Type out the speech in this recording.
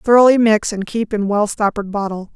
Thoroughly mix and keep in well-stoppered bottle.